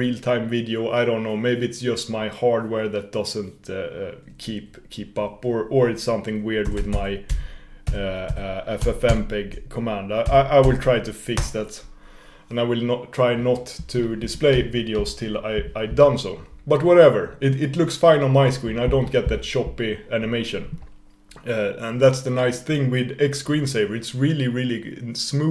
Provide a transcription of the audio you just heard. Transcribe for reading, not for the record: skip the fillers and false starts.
real-time video. I don't know, maybe it's just my hardware that doesn't keep up, or it's something weird with my ffmpeg command. I will try to fix that, and I will try not to display videos till I done so. But whatever, it looks fine on my screen. I don't get that choppy animation, and that's the nice thing with X Screensaver. It's really, really smooth.